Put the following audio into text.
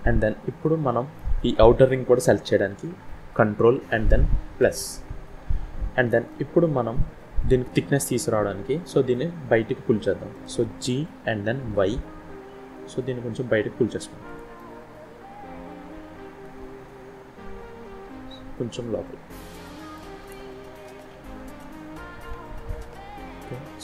And then ఇప్పుడు మనం ఈ అవుటర్ రింగ్ కూడా సెలెక్ట్ చేయడానికి control and then plus. And then ఇప్పుడు మనం దీనికి థిక్నెస్ తీసుకురావడానికి సో దీన్ని బయటికి పుల్ చేద్దాం. So G and then Y. So దీన్ని కొంచెం బయటకు పుల్ చేసుకుందాం, కొంచెం లోపల.